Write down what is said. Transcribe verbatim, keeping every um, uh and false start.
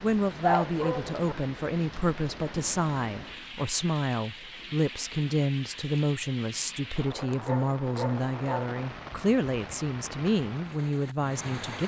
When wilt thou be able to open for any purpose but to sigh or smile, lips condemned to the motionless stupidity of the marbles in thy gallery? Clearly, it seems to me, when you advise me to give